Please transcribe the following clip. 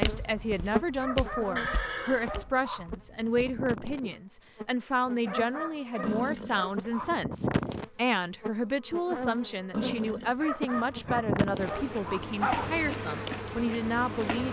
as he had never done before her expressions and weighed her opinions, and found they generally had more sound than sense, and her habitual assumption that she knew everything much better than other people became tiresome when he did not believe